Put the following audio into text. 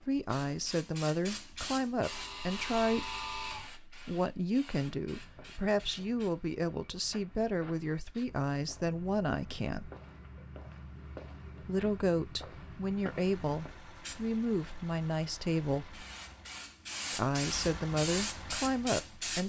"Three Eyes," said the mother, "climb up and try what you can do. Perhaps you will be able to see better with your 3 eyes than One Eye can." "Little goat, when you're able, remove my nice table." "Eyes," said the mother, "climb up and